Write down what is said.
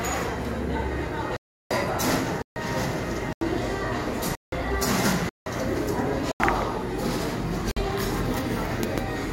(no speech)